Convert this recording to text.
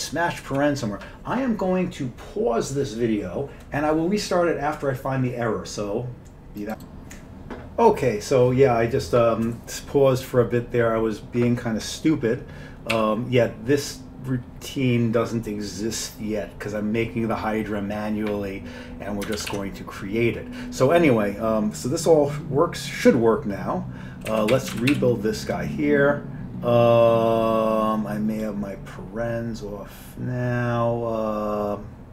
smashed paren somewhere. I am going to pause this video and I will restart it after I find the error. So, okay, so yeah, I just paused for a bit there. I was being kind of stupid. Yeah, this routine doesn't exist yet because I'm making the Hydra manually and we're just going to create it. So anyway, so this all should work now. Let's rebuild this guy here. I may have my parens off now.